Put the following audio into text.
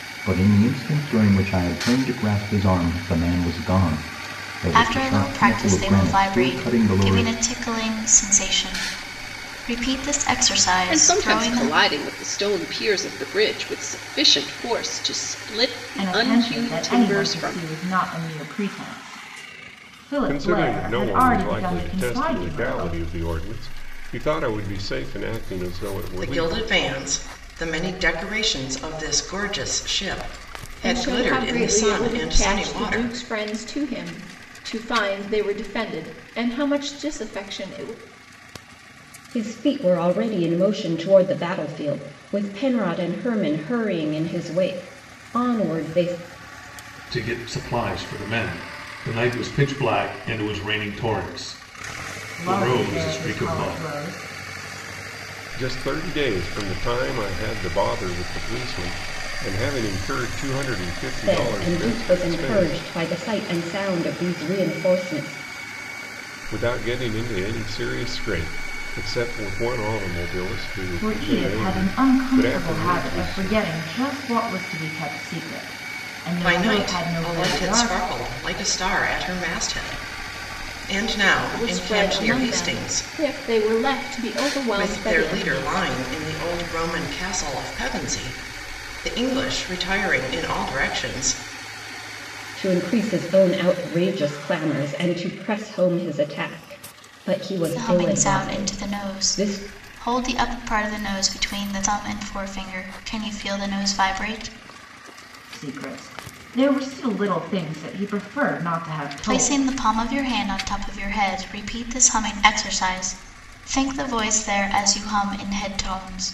But in the instant during which I had turned to grasp his arm, the man was gone. After a little practice, they will vibrate, giving a tickling sensation. Repeat this exercise, and sometimes colliding with the stone piers of the bridge with sufficient force to split unhewn timbers from was not a mere pretense. Considering that no one was likely to test the legality of the ordinance, he thought I would be safe in acting as though it were legal. The gilded vans, the many decorations of this gorgeous ship, had glittered in the sun and sunny water. The Duke's friends to him, to find they were defended, and how much disaffection it would. His feet were already in motion toward the battlefield, with Penrod and Herman hurrying in his wake. Onward they... to get supplies for the men. The night was pitch black, and it was raining torrents. The road was a streak of mud. Just 30 days from the time I had to bother with the policeman, and having incurred $250 and Duke was encouraged by the sight and sound of these reinforcements. Without getting into any serious scrape, except with one automobilist who... For Ian had an uncomfortable habit of forgetting just what was to be kept secret. And by night, a light had sparkled like a star at her masthead. And now, encamped near Hastings, if they were left to be overwhelmed with their leader lying in the old Roman castle of Pevensey, the English retiring in all directions, to increase his own outrageous clamors and to press home his attack. But he was the humming sound into the nose. Hold the upper part of the nose between the thumb and forefinger. Can you feel the nose vibrate? Secrets. There were still little things that he preferred not to have told. Placing the palm of your hand on top of your head, repeat this humming exercise. Think the voice there as you hum in head tones.